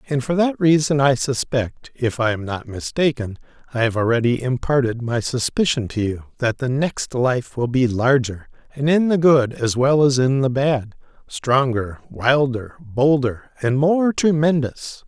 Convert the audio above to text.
And for that reason I suspect, if I am not mistaken, I have already imparted my suspicion to you that the next life will be larger, and in the good as well as in the bad, stronger, wilder, bolder, and more tremendous.